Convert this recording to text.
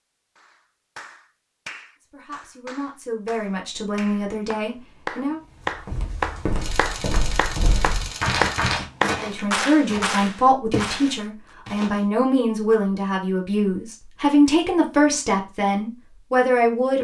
Perhaps you were not so very much to blame the other day, you know? And to encourage you to find fault with your teacher, I am by no means willing to have you abused. Having taken the first step, then, whether I would